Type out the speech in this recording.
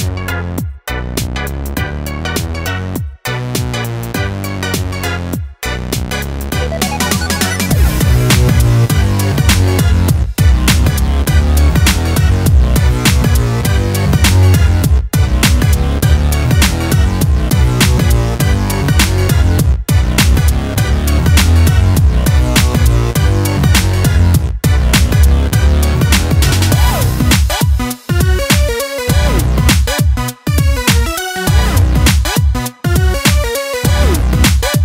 (no speech)